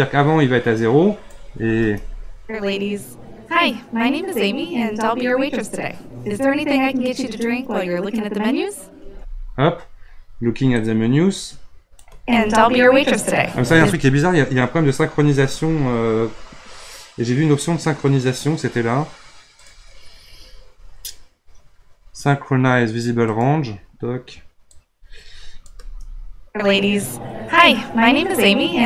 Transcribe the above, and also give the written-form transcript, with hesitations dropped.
C'est-à-dire qu'avant il va être à 0 et... Ladies. Hi, my name is Amy and I'll be your waitress today. Is there anything I can get you to drink while you're looking at the menus? Hop, looking at the menus. And I'll be your waitress today. Comme ça, il y a un truc qui est bizarre, il y a un problème de synchronisation. Et j'ai vu une option de synchronisation, c'était là. Synchronize visible range. Doc. Ladies. Hi, my name is Amy.